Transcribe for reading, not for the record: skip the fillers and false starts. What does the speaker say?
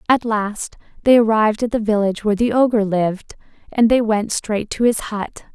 At last, they arrived at the village where the ogre lived, and they went straight to his hut.